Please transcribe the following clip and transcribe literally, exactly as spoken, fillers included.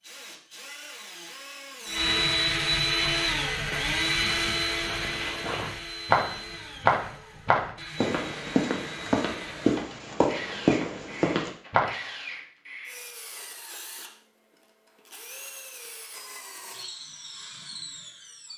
(no speech)